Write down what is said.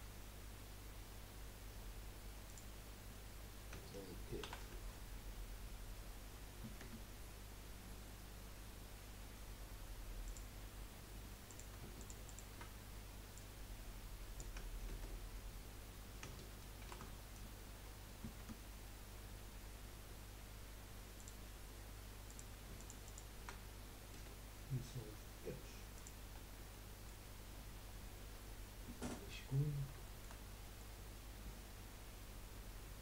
Okay.